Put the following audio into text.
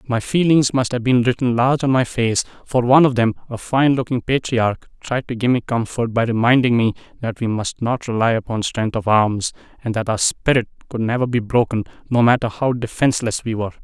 My feelings must have been written large on my face, for one of them, a fine-looking patriarch, tried to give me comfort by reminding me that we must not rely upon strength of arms, and that our spirit could never be broken, no matter how defenseless we were.